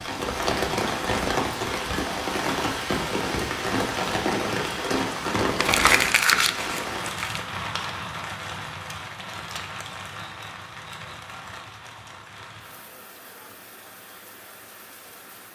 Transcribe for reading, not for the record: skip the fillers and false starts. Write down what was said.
(no speech)